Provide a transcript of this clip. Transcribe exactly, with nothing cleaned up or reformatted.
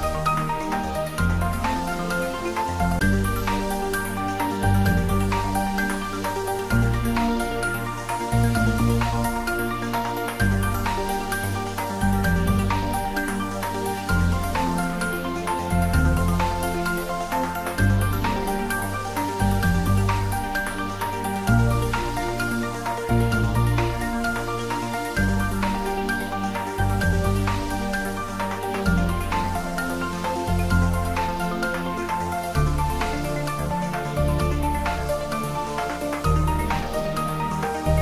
(no speech)